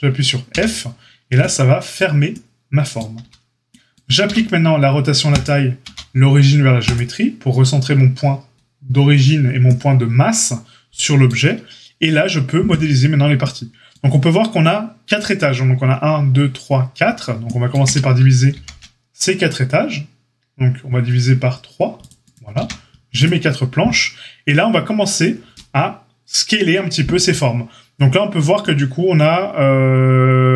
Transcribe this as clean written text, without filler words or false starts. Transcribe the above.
J'appuie sur F, et là, ça va fermer ma forme. J'applique maintenant la rotation, la taille, l'origine vers la géométrie, pour recentrer mon point d'origine et mon point de masse sur l'objet. Et là, je peux modéliser maintenant les parties. Donc on peut voir qu'on a 4 étages. Donc on a 1, 2, 3, 4. Donc on va commencer par diviser ces 4 étages. Donc on va diviser par 3. Voilà. J'ai mes 4 planches. Et là, on va commencer à scaler un petit peu ces formes. Donc là, on peut voir que du coup, on a